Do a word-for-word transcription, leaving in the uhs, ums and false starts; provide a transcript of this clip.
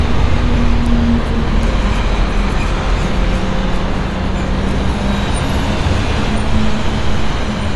(no speech)